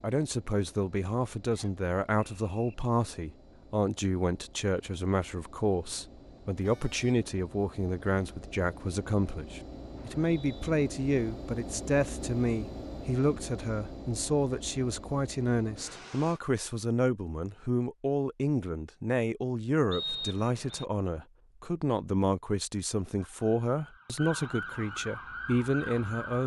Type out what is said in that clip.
I don't suppose there'll be half a dozen there out of the whole party. Aunt Ju went to church as a matter of course, when the opportunity of walking the grounds with Jack was accomplished. It may be play to you, but it's death to me. He looked at her and saw that she was quite in earnest. The Marquis was a nobleman whom all England, nay, all Europe, delighted to honour. Could not the Marquis do something for her? She was not a good creature, even in her own